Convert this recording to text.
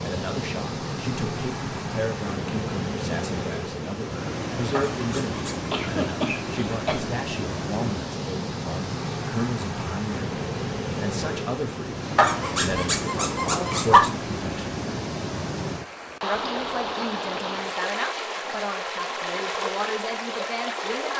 At another shop, she took a pair of brown cucumber sassafras, another herb, preserved in vinegar. At another, she brought pistachio, walnuts, old plum, kernels of pine nut, and such other fruits. And at another, all sorts of confectionery. Rocky looks like you, gentlemen. Is that enough? But on a tap, raise to the water's edge with advanced wind and